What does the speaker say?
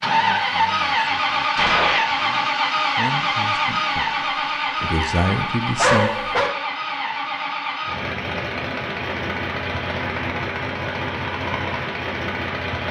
one constant thought, the desire to be seen.